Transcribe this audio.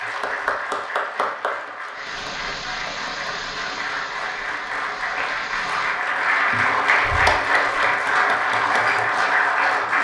(no speech)